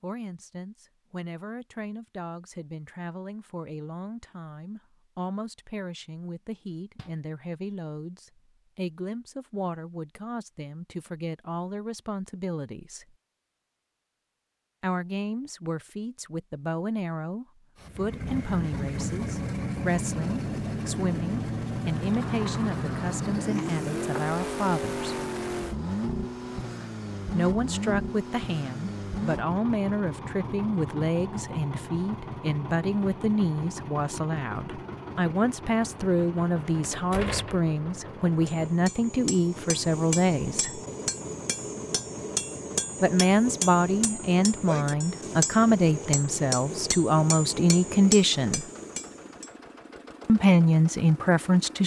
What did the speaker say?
For instance, whenever a train of dogs had been traveling for a long time, almost perishing with the heat and their heavy loads, a glimpse of water would cause them to forget all their responsibilities. Our games were feats with the bow and arrow, foot and pony races, wrestling, swimming, and imitation of the customs and habits of our fathers. No one struck with the hand, but all manner of tripping with legs and feet and butting with the knees was allowed. I once passed through one of these hard springs when we had nothing to eat for several days. But man's body and mind accommodate themselves to almost any condition. Companions in preference to